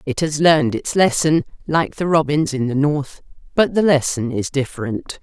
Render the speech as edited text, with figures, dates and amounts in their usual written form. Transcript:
It has learned its lesson, like the robins in the north, but the lesson is different.